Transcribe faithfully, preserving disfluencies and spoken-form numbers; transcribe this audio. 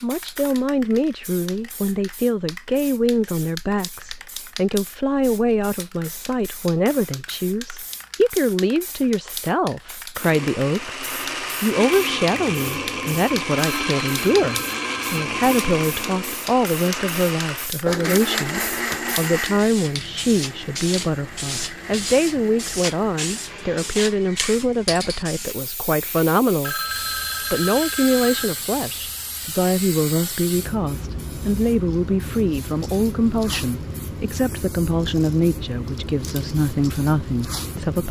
Much they'll mind me truly when they feel the gay wings on their backs and can fly away out of my sight whenever they choose. Keep your leaves to yourself, cried the oak. You overshadow me, and that is what I can't endure. And the caterpillar talked all the rest of her life to her relations of the time when she should be a butterfly. As days and weeks went on, there appeared an improvement of appetite that was quite phenomenal, but no accumulation of flesh. Society will thus be recast, and labor will be free from all compulsion, except the compulsion of nature, which gives us nothing for nothing.